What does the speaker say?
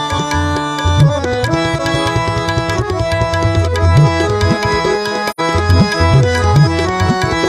(no speech)